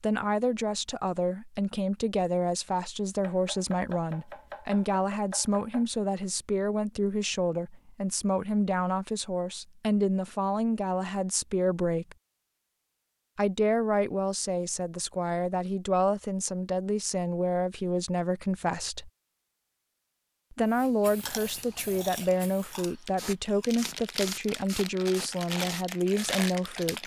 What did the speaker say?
Then either dressed to other, and came together as fast as their horses might run. And Galahad smote him so that his spear went through his shoulder, and smote him down off his horse, and in the falling Galahad's spear brake. I dare right well say, said the squire, that he dwelleth in some deadly sin whereof he was never confessed. Then our Lord cursed the tree that bare no fruit, that betokeneth the fig tree unto Jerusalem that had leaves and no fruit.